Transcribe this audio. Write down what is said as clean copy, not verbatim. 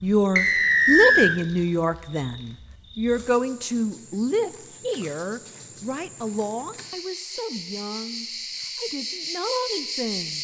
You're living in New York then. You're going to live here right along? I was so young. I didn't know anything.